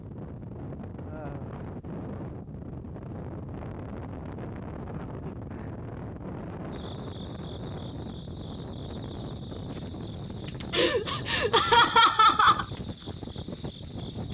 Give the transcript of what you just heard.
(no speech)